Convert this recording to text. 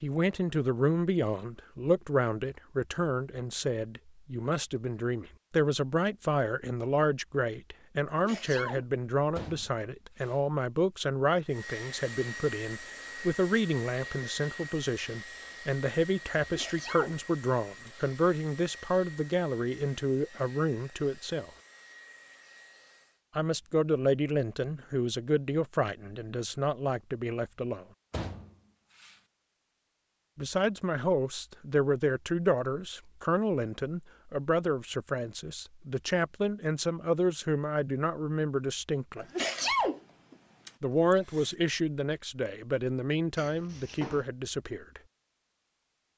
He went into the room beyond, looked round it, returned, and said, "You must have been dreaming." There was a bright fire in the large grate. An armchair had been drawn up beside it, and all my books and writing things had been put in, with a reading lamp in the central position, and the heavy tapestry curtains were drawn, converting this part of the gallery into a room to itself. "I must go to Lady Linton, who is a good deal frightened, and does not like to be left alone." Besides my host, there were their 2 daughters, Colonel Linton, a brother of Sir Francis, the chaplain, and some others whom I do not remember distinctly. The warrant was issued the next day, but in the meantime the keeper had disappeared.